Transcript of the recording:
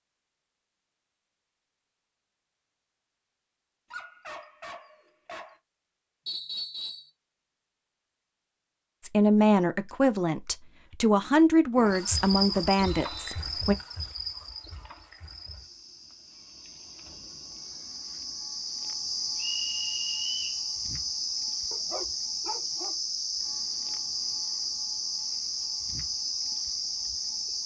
in a manner equivalent to 100 words among the bandits.